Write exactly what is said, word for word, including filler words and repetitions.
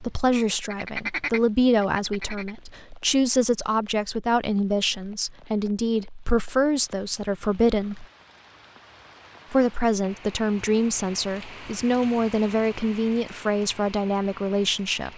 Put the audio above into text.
The pleasure-striving, the libido as we term it, chooses its objects without inhibitions, and indeed prefers those that are forbidden. For the present, the term dream sensor is no more than a very convenient phrase for a dynamic relationship,